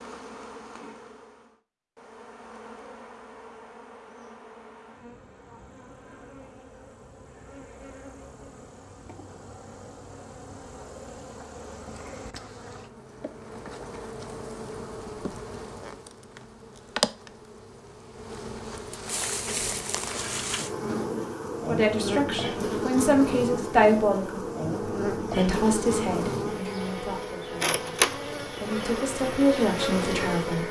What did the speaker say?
Their destruction, or in some cases diabolical. Then tossed his head thoughtfully. Then he took a step in the direction of the traveller,